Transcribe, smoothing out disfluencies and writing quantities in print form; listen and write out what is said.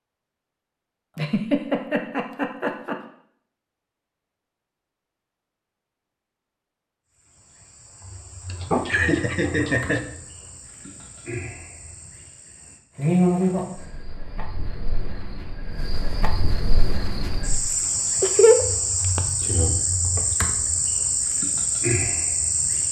Ini ngomong kok. Cuma.